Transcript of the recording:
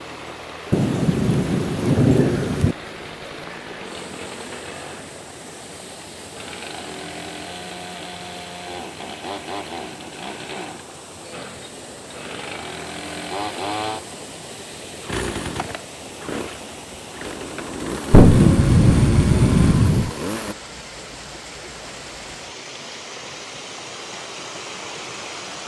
(no speech)